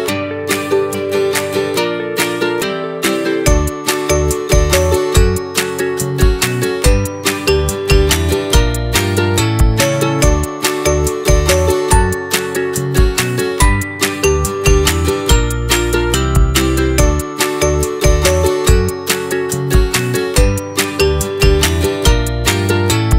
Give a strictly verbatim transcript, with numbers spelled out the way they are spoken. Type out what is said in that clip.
(no speech)